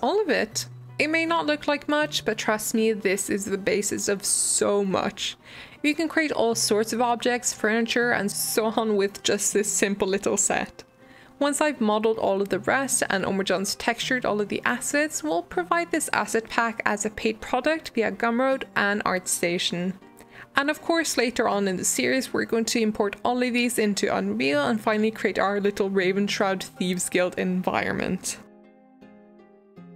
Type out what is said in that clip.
all of it. It may not look like much, but trust me, this is the basis of so much. You can create all sorts of objects, furniture, and so on with just this simple little set. Once I've modeled all of the rest and Omerjohn's textured all of the assets, we'll provide this asset pack as a paid product via Gumroad and ArtStation. And of course, later on in the series, we're going to import all of these into Unreal and finally create our little Ravenshroud Thieves Guild environment.